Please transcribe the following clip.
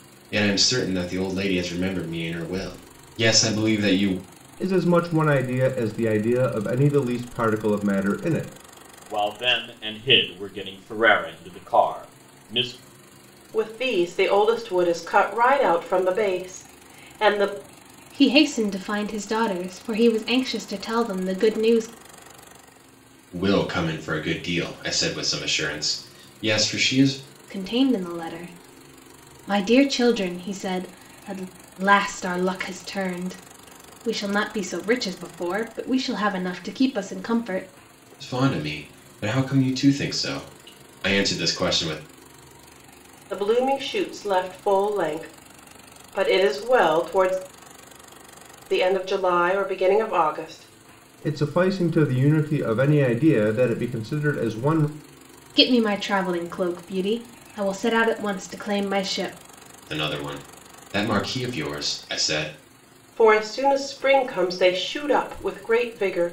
Yet I am certain that the old lady has remembered me in her will. Yes, I believe that you... is as much one idea as the idea of any the least particle of matter in it. While Ven and Hid were getting Ferrara into the car, Miss... With these, the oldest wood is cut right out from the base, and the... He hastened to find his daughters, for he was anxious to tell them the good news. Will come in for a good deal, I said with some assurance. Yes, for she is... contained in the letter. My dear children, he said, at last our luck has turned. We shall not be so rich as before, but we shall have enough to keep us in comfort. It's fond of me, but how come you two think so? I answered this question with... The blooming shoots left full length, but it is well towards the end of July or beginning of August. It's sufficing to the unity of any idea that it be considered as one... Get me my traveling cloak, Beauty. I will set out at once to claim my ship. Another one. That marquis of yours, I said. For as soon as spring comes they shoot up with great vigor.